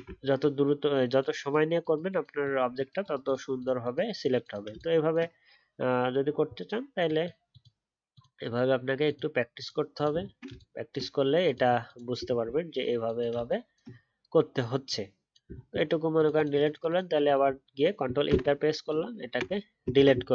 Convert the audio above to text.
যত সময় নিয়ে করবেন আপনার অবজেক্টটা তত সুন্দর হবে সিলেক্ট হবে। তো এইভাবে যদি করতে চান তাহলে এভাবে আপনাকে একটু প্র্যাকটিস করতে হবে। প্র্যাকটিস করলে এটা বুঝতে পারবেন যে এভাবে করতে হচ্ছে। এটুকু মনে করেন ডিলিট করলেন, তাহলে আবার গিয়ে কন্ট্রোল ইন্টার প্রেস করলাম, এটাকে ডিলিট